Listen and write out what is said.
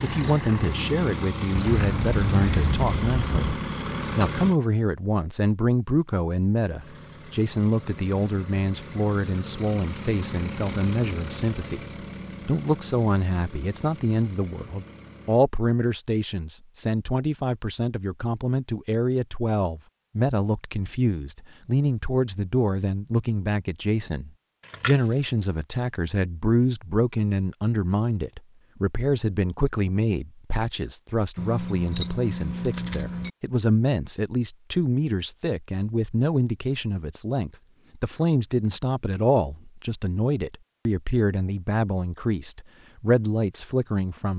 If you want them to share it with you, you had better learn to talk nicely. Now come over here at once and bring Bruco and Meta. Jason looked at the older man's florid and swollen face and felt a measure of sympathy. Don't look so unhappy. It's not the end of the world. All perimeter stations, send 25% of your complement to Area 12. Meta looked confused, leaning towards the door, then looking back at Jason. Generations of attackers had bruised, broken, and undermined it. Repairs had been quickly made, patches thrust roughly into place and fixed there. It was immense, at least 2 meters thick, and with no indication of its length. The flames didn't stop it at all, just annoyed it. It reappeared and the babble increased, red lights flickering from